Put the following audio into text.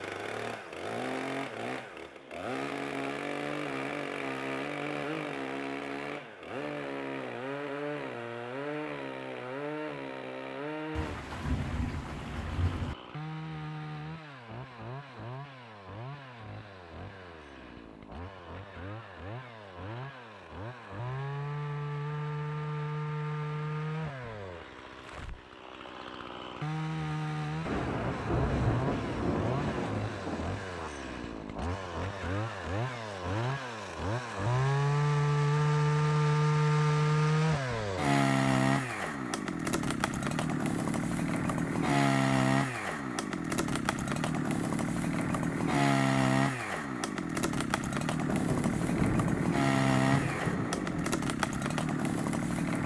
(no speech)